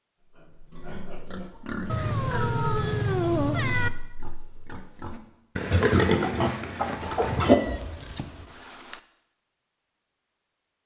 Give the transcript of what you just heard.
(no speech)